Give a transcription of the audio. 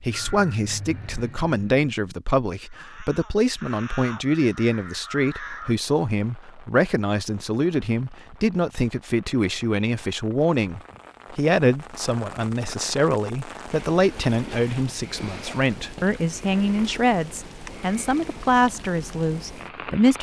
He swung his stick to the common danger of the public, but the policeman on point duty at the end of the street, who saw him, recognised and saluted him, did not think it fit to issue any official warning. He added, somewhat unnecessarily, that the late tenant owed him 6 months' rent. Is hanging in shreds, and some of the plaster is loose, but Mr.